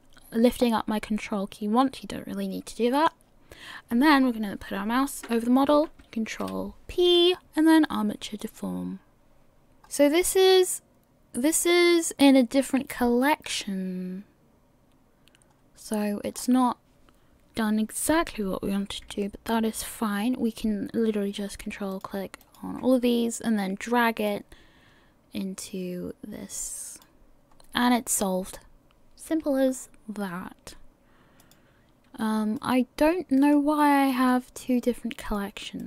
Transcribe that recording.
lifting up my control key once. You don't really need to do that. And then we're going to put our mouse over the model, Control P, and then Armature Deform. So this is in a different collection. So it's not done exactly what we want to do, but that is fine. We can literally just control click on all of these and then drag it into this. And it's solved. Simple as that. I don't know why I have two different collections.